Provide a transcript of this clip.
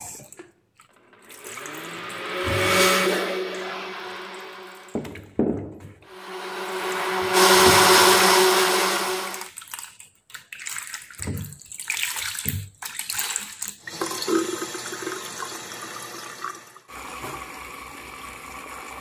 (no speech)